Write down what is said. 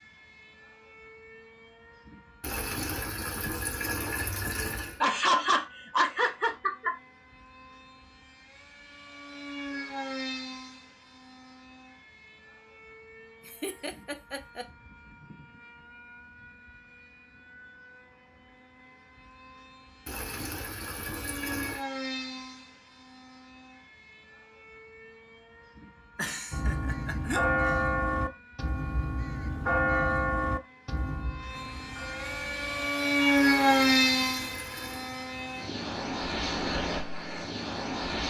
(no speech)